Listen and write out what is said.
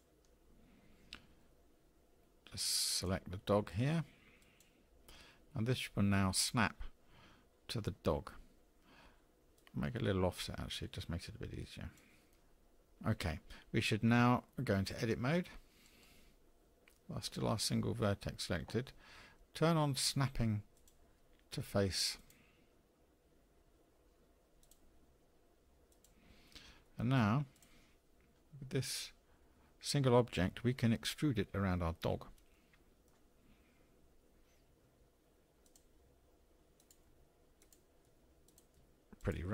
Just select the dog here, and this will now snap to the dog. Make a little offset actually, it just makes it a bit easier. Okay, we should now go into edit mode. While still our single vertex selected, turn on snapping to face, and now with this single object we can extrude it around our dog. Pretty